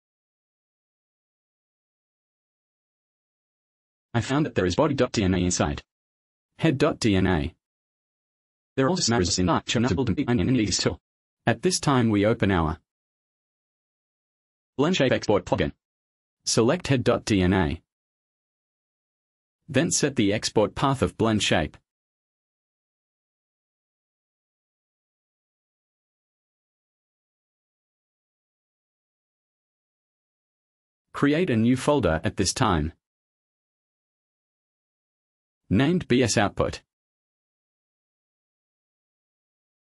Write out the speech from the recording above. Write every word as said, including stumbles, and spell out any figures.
I found that there is body.D N A inside head.D N A. There are also markers in still. At this time we open our Blend Shape Export plugin. Select head.D N A. Then set the export path of blend shape. Create a new folder at this time, named B S Output.